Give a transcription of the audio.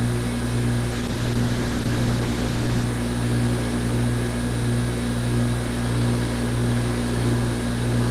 (no speech)